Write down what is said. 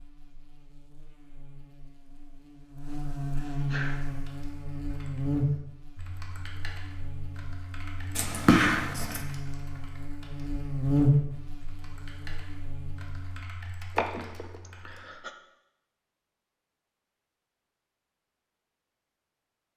(no speech)